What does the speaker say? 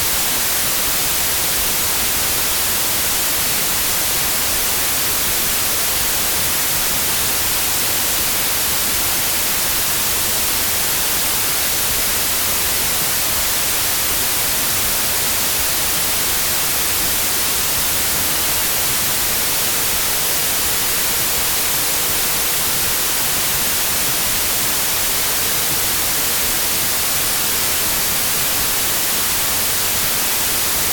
(no speech)